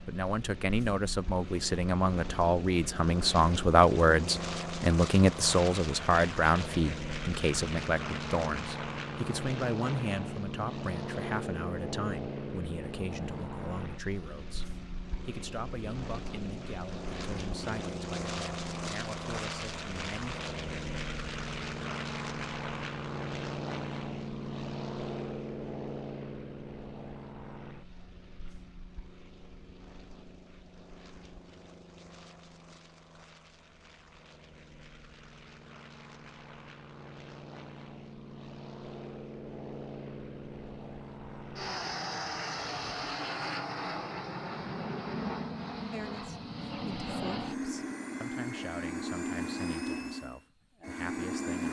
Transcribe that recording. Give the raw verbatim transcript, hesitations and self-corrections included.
But no one took any notice of Mowgli sitting among the tall reeds humming songs without words, and looking at the soles of his hard brown feet in case of neglected thorns. He could swing by one hand from a top branch for half an hour at a time, when he had occasion to look along the tree roads. He could stop a young buck in mid-gallop and turn him sideways by the head, now a careless shouting, sometimes singing to himself, the happiest thing in